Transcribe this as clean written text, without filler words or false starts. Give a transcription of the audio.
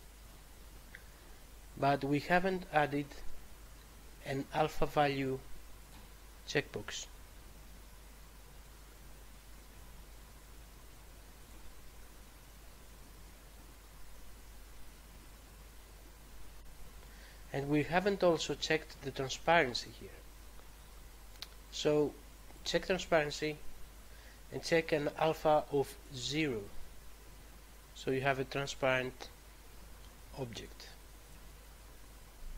but we haven't added an alpha value checkbox. And we haven't also checked the transparency here. So check transparency and check an alpha of 0. So you have a transparent object.